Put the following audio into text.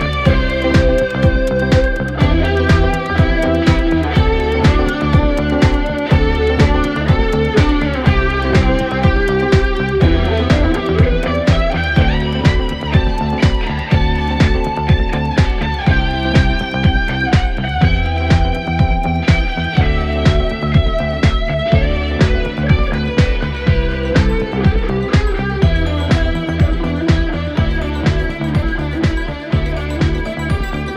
(no speech)